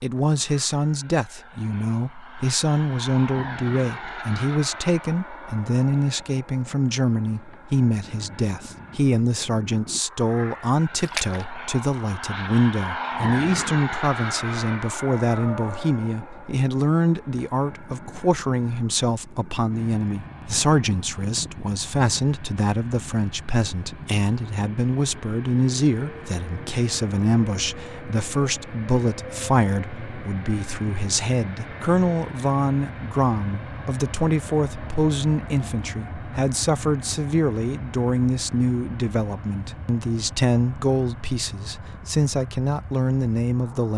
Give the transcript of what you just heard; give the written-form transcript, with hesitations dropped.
It was his son's death, you know. His son was under Douai, and he was taken, and then in escaping from Germany, he met his death. He and the sergeant stole on tiptoe to the lighted window. In the eastern provinces, and before that in Bohemia, he had learned the art of quartering himself upon the enemy. The sergeant's wrist was fastened to that of the French peasant, and it had been whispered in his ear that in case of an ambush, the first bullet fired would be through his head. Colonel von Gramm of the 24th Posen Infantry had suffered severely during this new development. These 10 gold pieces, since I cannot learn the name of the